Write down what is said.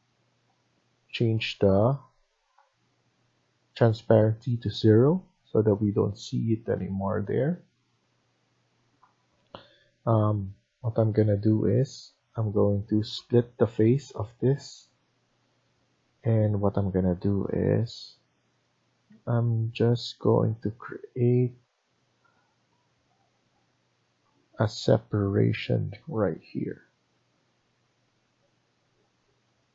change the transparency to 0 so that we don't see it anymore there. What I'm gonna do is I'm going to split the face of this, and what I'm gonna do is I'm just going to create a separation right here.